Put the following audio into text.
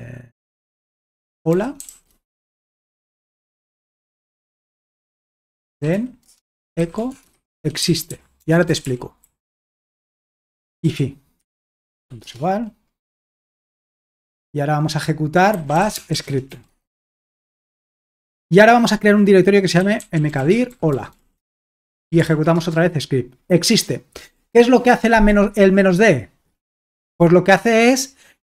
hola. Then echo existe. Y ahora te explico. Y fin. Entonces igual. Y ahora vamos a ejecutar bash script. Y ahora vamos a crear un directorio que se llame mkdir hola. Y ejecutamos otra vez script. Existe. ¿Qué es lo que hace el -d? Pues lo que hace es